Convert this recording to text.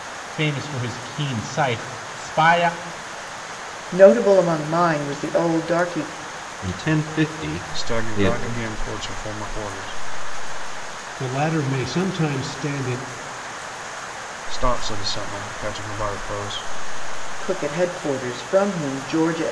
famous for his keen sight, spied out. Notable among mine was the old darky. In 1050, started Rockingham ports and former quarters. The latter may sometimes stand at... Stop, said the sentinel, catching him by the clothes. Crooked headquarters, from whom Georgia